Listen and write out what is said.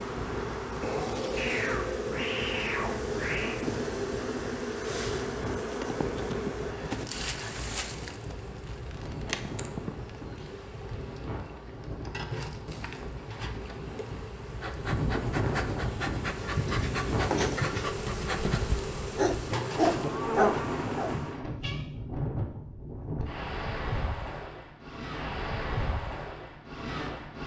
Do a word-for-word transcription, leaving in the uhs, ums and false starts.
(no speech)